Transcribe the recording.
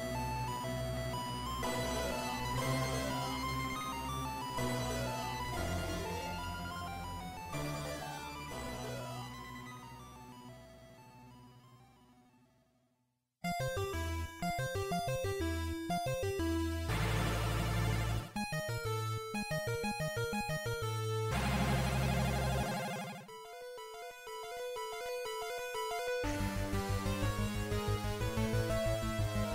(no speech)